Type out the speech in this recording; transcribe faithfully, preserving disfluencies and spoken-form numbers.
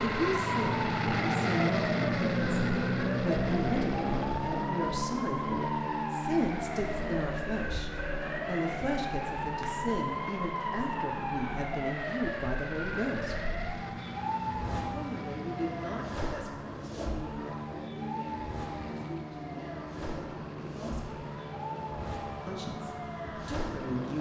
We say, sin not happens, but inevitably we are sorry for it. Sin sticks in our flesh, and the flesh gets us into sin even after we have been imbued by the Holy Ghost. Formerly, we did not possess Christ as we were born again, as we do now, because we have a conscience. Don't believe you